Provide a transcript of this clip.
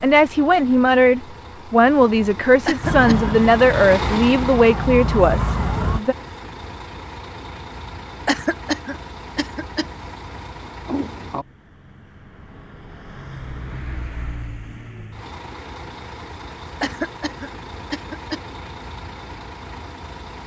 And as he went he muttered, "When will these accursed sons of the nether earth leave the way clear to us?"